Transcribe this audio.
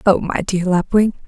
Oh, my dear lapwing,